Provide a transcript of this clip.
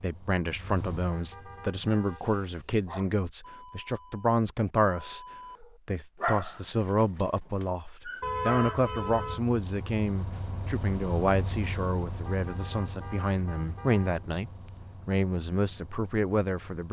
They brandished frontal bones, the dismembered quarters of kids and goats. They struck the bronze cantharos. They tossed the silver obba up aloft. Down a cleft of rocks and woods they came, trooping to a wide seashore with the red of the sunset behind them. Rain that night. Rain was the most appropriate weather for the